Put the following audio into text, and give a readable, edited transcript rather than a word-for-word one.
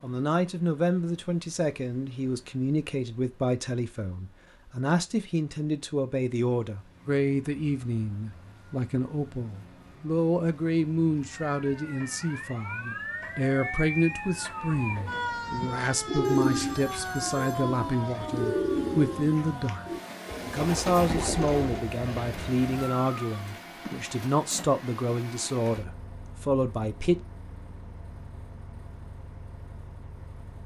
On the night of November the 22nd, he was communicated with by telephone and asked if he intended to obey the order. Grey the evening, like an opal, low a grey moon shrouded in sea fog, air pregnant with spring, rasp of my steps beside the lapping water, within the dark. The commissars of Smolny began by pleading and arguing, which did not stop the growing disorder, followed by